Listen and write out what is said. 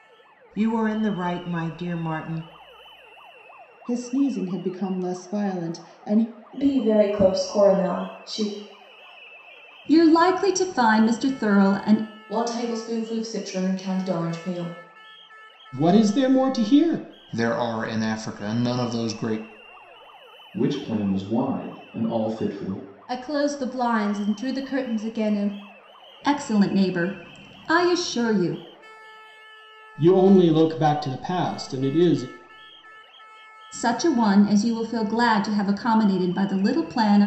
You are in the right, my dear Martin. His sneezing had become less violent, and Be very close, Coronel. You're likely to find Mr. Thurl and 1 tablespoonful of citron and candied orange peel. What is there more to hear? There are in Africa none of those great... Which plan was wide and all fitful. I closed the blinds and drew the curtains again and... Excellent, neighbor. I assure you. You only look back to the past, and it is... such a one as you will feel glad to have accommodated by the little plan